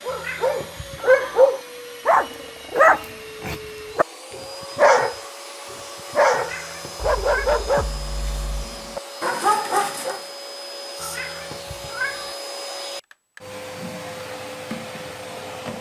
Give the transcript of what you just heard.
(no speech)